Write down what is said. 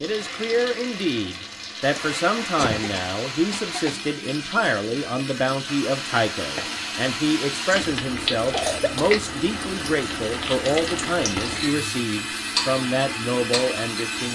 It is clear, indeed, that for some time now he subsisted entirely on the bounty of Tycho, and he expresses himself most deeply grateful for all the kindness he received from that noble and distinguished